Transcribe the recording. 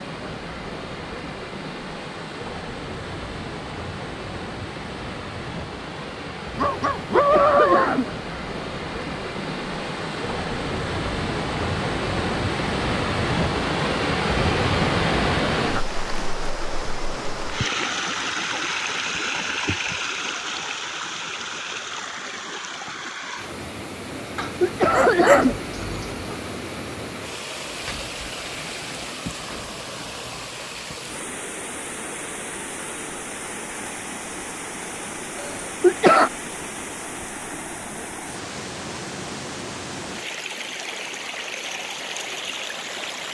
(no speech)